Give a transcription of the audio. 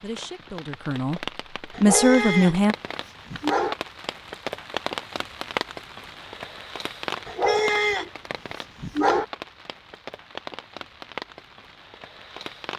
The shipbuilder Colonel Meserve of New Hampshire.